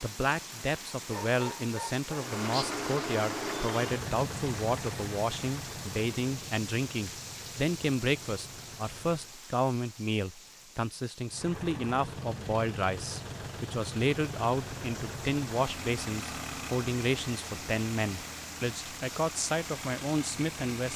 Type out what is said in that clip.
The black depths of the well in the center of the mosque courtyard provided doubtful water for washing, bathing and drinking. Then came breakfast, our first government meal, consisting simply enough of boiled rice, which was ladled out into tin wash basins holding rations for 10 men. I caught sight of my own Smith & Wesson